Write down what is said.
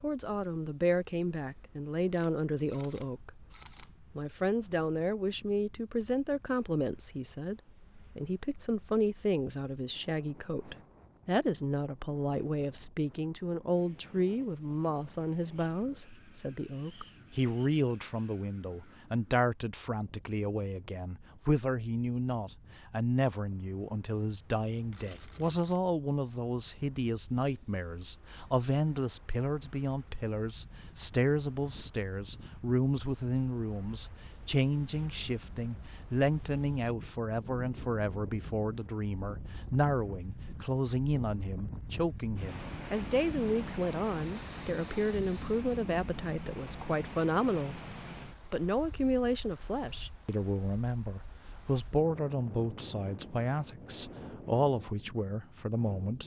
Towards autumn the bear came back and lay down under the old oak. "My friends down there wish me to present their compliments," he said, and he picked some funny things out of his shaggy coat. "That is not a polite way of speaking to an old tree with moss on his boughs," said the oak. He reeled from the window and darted frantically away again, whither he knew not, and never knew until his dying day. Was it all one of those hideous nightmares of endless pillars beyond pillars, stairs above stairs, rooms within rooms, changing, shifting, lengthening out forever and forever before the dreamer, narrowing, closing in on him, choking him? As days and weeks went on, there appeared an improvement of appetite that was quite phenomenal, but no accumulation of flesh. Peter will remember, was bordered on both sides by attics, all of which were, for the moment,